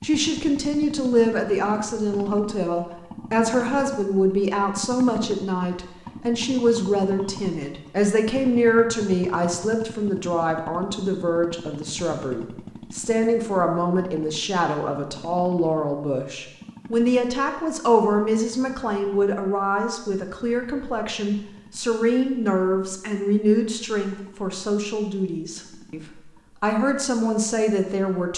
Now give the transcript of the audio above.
She should continue to live at the Occidental Hotel, as her husband would be out so much at night, and she was rather timid. As they came nearer to me, I slipped from the drive onto the verge of the shrubbery, standing for a moment in the shadow of a tall laurel bush. When the attack was over, Mrs. McLean would arise with a clear complexion, serene nerves, and renewed strength for social duties. I heard someone say that there were